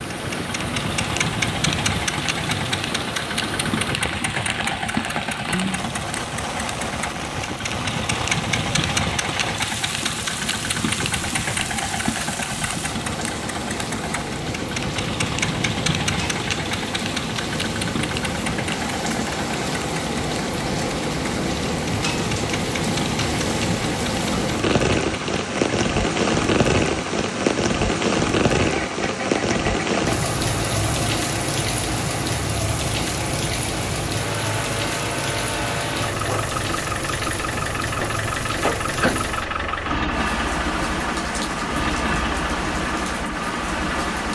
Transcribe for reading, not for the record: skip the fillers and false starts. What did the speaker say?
(no speech)